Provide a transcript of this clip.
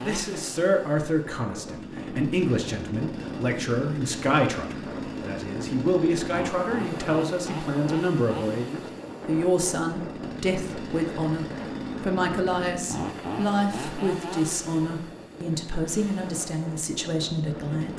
This is Sir Arthur Coniston, an English gentleman, lecturer, and sky-trotter. That is, he will be a sky-trotter, and he tells us he plans a number of voyages. For your son, death with honour. For Michael Elias, life with dishonour. Interposing and understanding the situation at a glance.